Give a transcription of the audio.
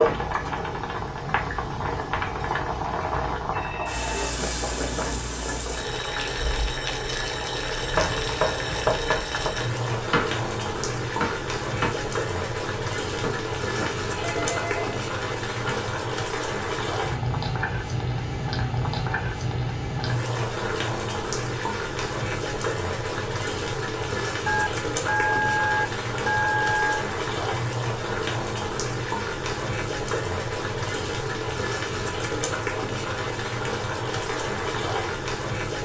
(no speech)